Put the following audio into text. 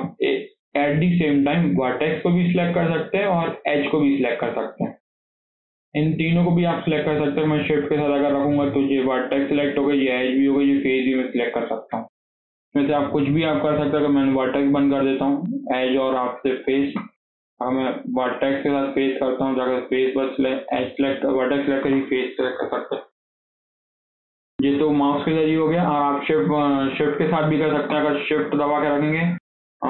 At the same time vertex को भी select कर सकते हैं और एज को भी सिलेक्ट कर सकते हैं। इन तीनों को भी आप सिलेक्ट कर सकते हैं। मैं शिफ्ट के साथ अगर रखूंगा तो ये वर्टेक्स सिलेक्ट होगा, ये एज भी होगा, ये फेज भी मैं सिलेक्ट कर सकता हूँ। वैसे आप कुछ भी आप कर सकते हैं। अगर मैं वर्टेक्स बंद कर देता हूँ, एज और आपसे फेस, अगर मैं वर्टेक्स के साथ फेस करता हूँ, जाकर फेस बस एज सिलेक्ट वर्टेक्स सिलेक्ट कर फेस सिलेक्ट कर सकते हैं। ये तो माउस के जरिए हो गया। और आप शिफ्ट के साथ भी कर सकते हैं। अगर शिफ्ट दबा के रखेंगे